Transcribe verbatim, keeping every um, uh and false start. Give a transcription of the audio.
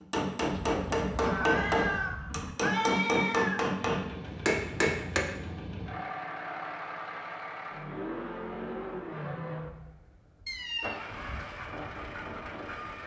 (no speech)